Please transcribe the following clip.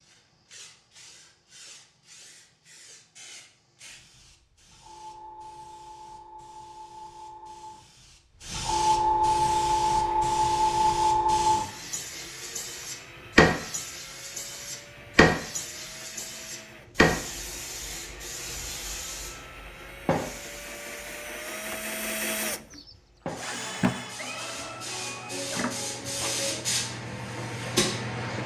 (no speech)